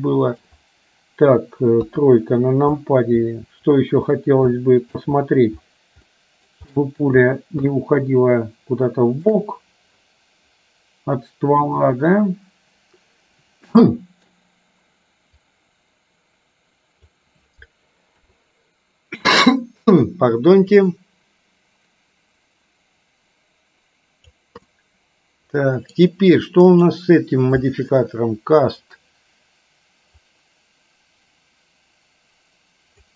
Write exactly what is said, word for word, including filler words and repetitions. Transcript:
было. Так, тройка на нампаде. Что еще хотелось бы посмотреть, чтобы пуля не уходила куда-то в бок от ствола, да? Пардоньте. Так, теперь что у нас с этим модификатором каст?